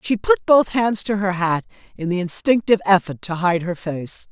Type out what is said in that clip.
She put both hands to her hat in the instinctive effort to hide her face.